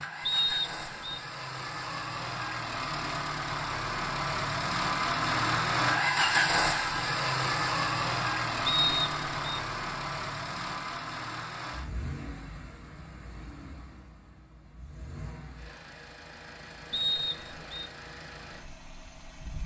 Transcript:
(no speech)